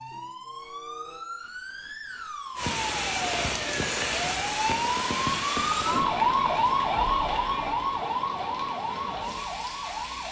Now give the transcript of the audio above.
(no speech)